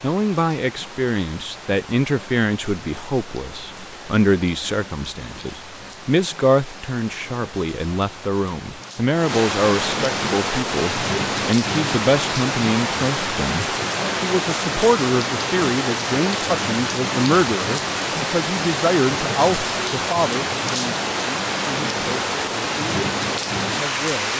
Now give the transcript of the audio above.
Knowing by experience that interference would be hopeless under these circumstances, Miss Garth turned sharply and left the room. The Marrables are respectable people, and keep the best company in Clifton. He was a supporter of the theory that James Hutchings was the murderer because he desired to oust the father of James Hutchings, who had put in a will